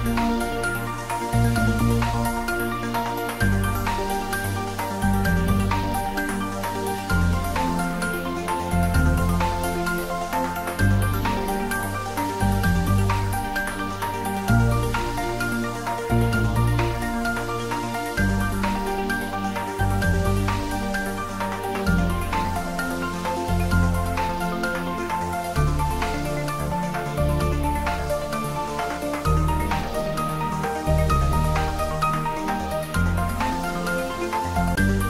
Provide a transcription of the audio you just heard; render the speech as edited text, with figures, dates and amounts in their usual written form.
(no speech)